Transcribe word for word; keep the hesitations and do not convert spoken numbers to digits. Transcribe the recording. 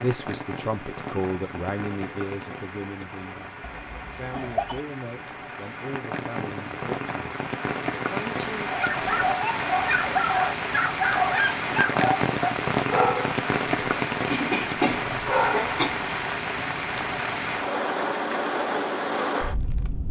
This was the trumpet call that rang in the ears of the women breathing, sounding a full note when all the clarions put to it.